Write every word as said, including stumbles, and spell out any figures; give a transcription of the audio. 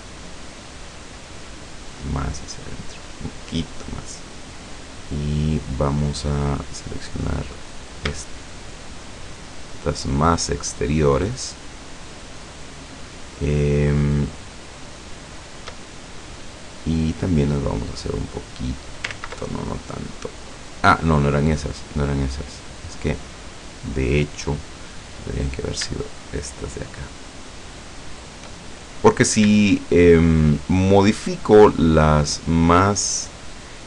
más hacia adentro, un poquito más, y vamos a seleccionar estas más exteriores. eh, y también las vamos a hacer un poquito, no, no tanto. Ah, no, no eran esas, no eran esas, es que de hecho deberían que haber sido estas de acá, porque si eh, modifico las más